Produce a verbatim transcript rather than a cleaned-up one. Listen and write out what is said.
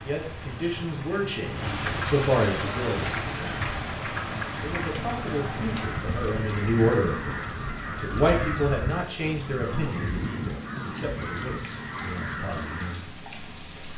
Yes, conditions were changing, so far as the girl was concerned. There was a possible future for her under the new order of things, if white people had not changed their opinion of the Negroes, except for the worse. Yeah, possibly.